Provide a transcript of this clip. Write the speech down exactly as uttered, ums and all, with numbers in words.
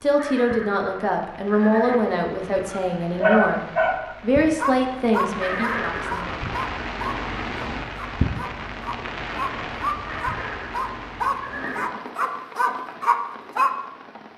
Still Tito did not look up, and Romola went out without saying any more. Very slight things made him ask.